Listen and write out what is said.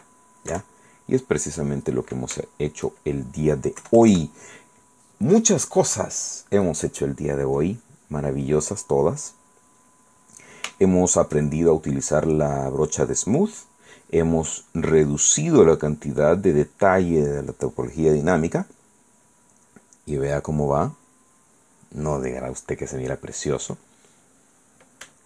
¿ya? Y es precisamente lo que hemos hecho el día de hoy. Muchas cosas hemos hecho el día de hoy, maravillosas todas. Hemos aprendido a utilizar la brocha de Smooth. Hemos reducido la cantidad de detalle de la topología dinámica. Y vea cómo va. No diga usted que se mira precioso.